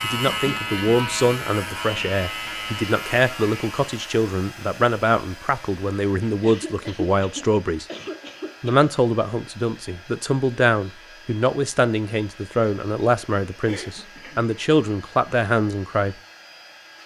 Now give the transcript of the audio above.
He did not think of the warm sun and of the fresh air. He did not care for the little cottage children that ran about and prattled when they were in the woods looking for wild strawberries. The man told about Humpty Dumpty, that tumbled down, who notwithstanding came to the throne and at last married the princess, and the children clapped their hands and cried,